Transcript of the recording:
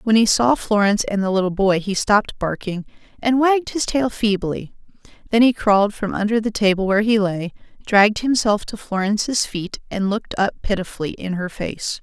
When he saw Florence and the little boy, he stopped barking and wagged his tail feebly. Then he crawled from under the table where he lay, dragged himself to Florence's feet, and looked up pitifully in her face.